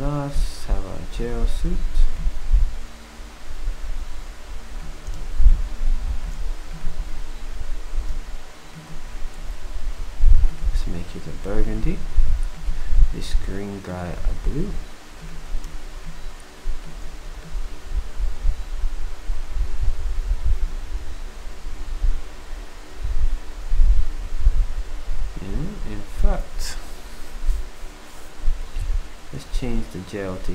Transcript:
Let's have a jail suit. Let's make it a burgundy. This green guy a blue. In fact, let's change the jail to